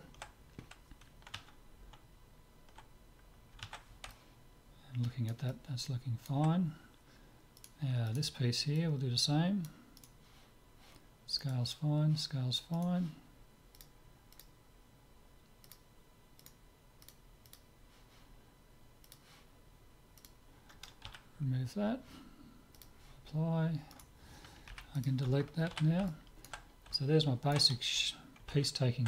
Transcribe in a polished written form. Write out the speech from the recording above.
And looking at that, that's looking fine. Now this piece here, we'll do the same. Scale's fine, scale's fine. Remove that, apply. I can delete that now. So there's my basic piece taking